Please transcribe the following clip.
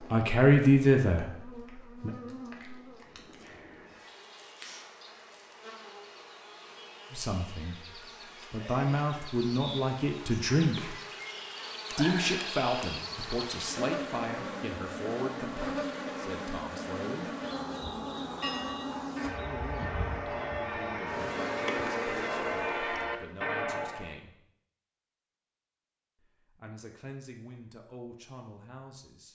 I carry thee thither. Something, but thy mouth would not like it to drink. Steamship Falcon reports a slight fire in her forward compartment, said Tom slowly. But no answers came. And as a cleansing wind to old charnel houses,